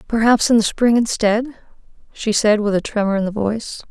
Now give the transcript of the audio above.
"Perhaps in the spring instead," she said with a tremor in the voice.